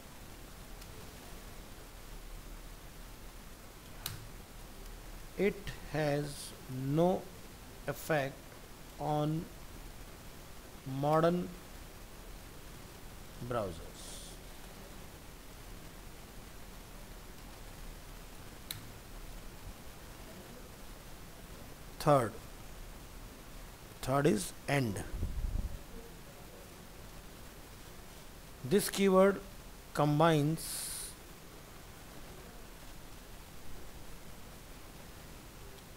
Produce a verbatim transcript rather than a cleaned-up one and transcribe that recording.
It has no effect on modern browsers. Third, third is and. This keyword combines